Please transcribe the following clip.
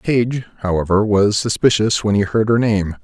Hage, however, was suspicious when he heard her name.